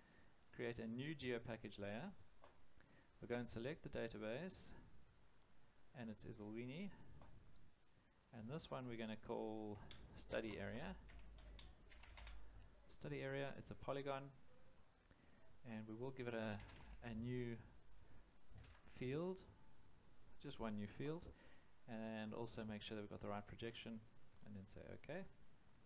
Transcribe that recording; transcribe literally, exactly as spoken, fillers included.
create a new GeoPackage layer. We'll go and select the database, and it's Ezulwini, and this one we're going to call study area. Study area, it's a polygon, and we will give it a, a new field, just one new field, and also make sure that we've got the right projection, and then say OK.